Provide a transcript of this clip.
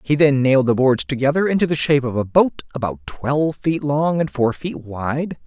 He then nailed the boards together into the shape of a boat about 12 feet long and 4 feet wide.